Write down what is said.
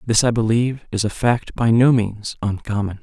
This, I believe, is a fact by no means uncommon.